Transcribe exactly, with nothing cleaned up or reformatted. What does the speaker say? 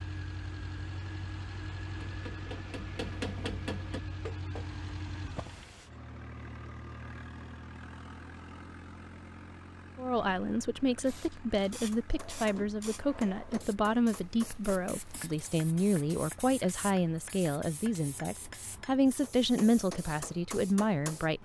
Coral islands, which makes a thick bed of the picked fibers of the coconut at the bottom of a deep burrow. They stand nearly or quite as high in the scale as these insects, having sufficient mental capacity to admire bright